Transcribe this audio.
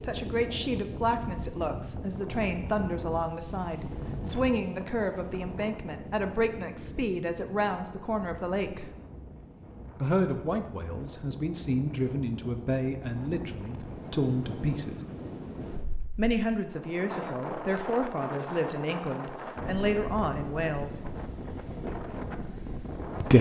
Such a great sheet of blackness it looks as the train thunders along the side, swinging the curve of the embankment at a breakneck speed as it rounds the corner of the lake. A herd of white whales has been seen driven into a bay and literally torn to pieces. Many hundreds of years ago, their forefathers lived in England and later on in Wales.